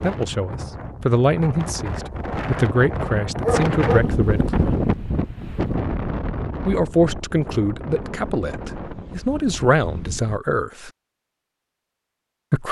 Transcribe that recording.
That will show us, for the lightning had ceased, with the great crash that seemed to have wrecked the Red Cloud. We are forced to conclude that Capellette is not as round as our Earth.